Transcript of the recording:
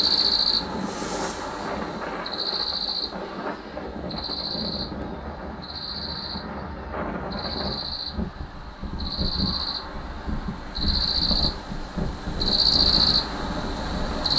(no speech)